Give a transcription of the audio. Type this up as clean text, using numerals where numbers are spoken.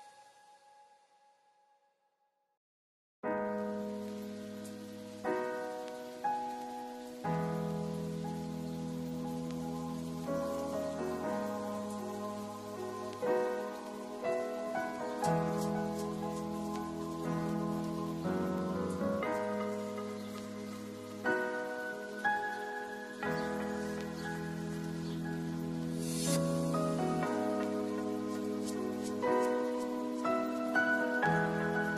(no speech)